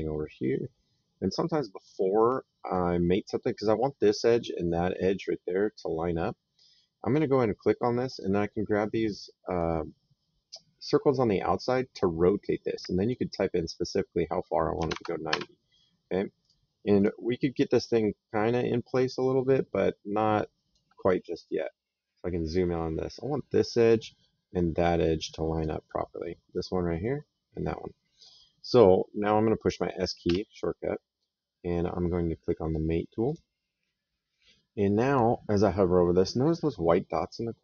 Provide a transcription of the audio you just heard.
over here. And sometimes before I make something, because I want this edge and that edge right there to line up, I'm going to go ahead and click on this, and then I can grab these circles on the outside to rotate this. And then you could type in specifically how far I want it to go 90. Okay, and we could get this thing kind of in place a little bit, but not quite just yet. So I can zoom in on this. I want this edge and that edge to line up properly. This one right here and that one. So now I'm going to push my S key shortcut, and I'm going to click on the mate tool. And now, as I hover over this, notice those white dots in the corner.